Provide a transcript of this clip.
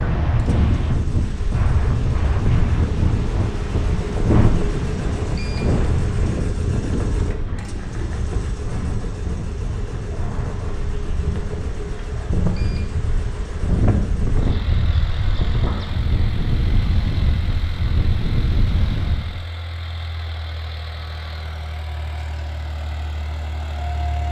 (no speech)